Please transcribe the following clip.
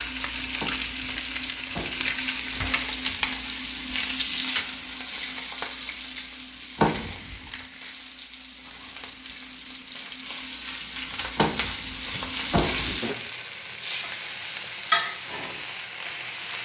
(no speech)